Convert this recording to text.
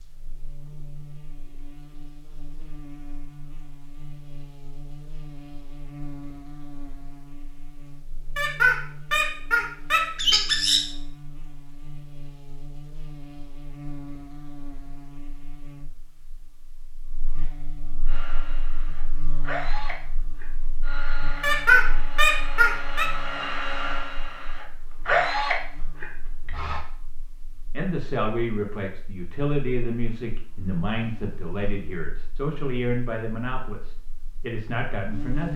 Salary reflects the utility of the music in the minds of delighted hearers, socially earned by the monopolist. It is not gotten for nothing.